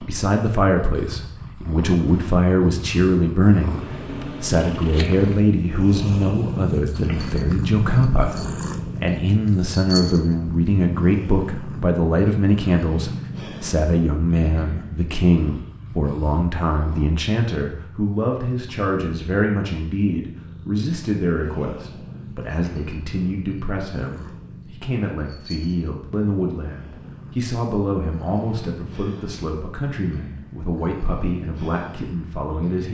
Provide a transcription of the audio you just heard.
Beside the fireplace, in which a wood fire was cheerily burning, sat a gray-haired lady who was no other than Fairy Jocapa, and in the center of the room, reading a great book by the light of many candles, sat a young man, the king, for a long time the enchanter, who loved his charges very much indeed, resisted their request, but as they continued to press him, he came at length to yield. In the woodland, he saw below him, almost at the foot of the slope, a countryman with a white puppy and a black kitten following at his